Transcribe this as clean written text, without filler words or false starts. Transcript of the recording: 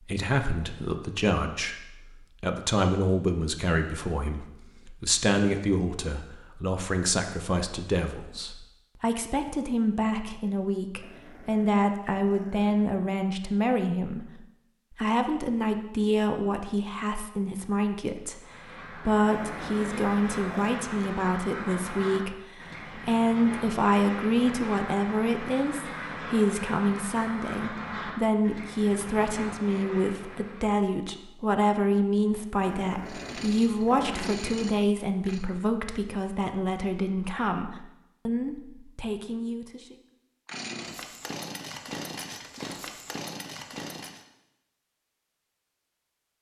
It happened that the judge, at the time when Alban was carried before him, was standing at the altar and offering sacrifice to devils. I expected him back in a week, and that I would then arrange to marry him. I haven't an idea what he has in his mind yet, but he's going to write me about it this week, and if I agree to whatever it is, he is coming Sunday. Then he has threatened me with a deluge, whatever he means by that. You've watched for 2 days and been provoked because that letter didn't come. Taking you to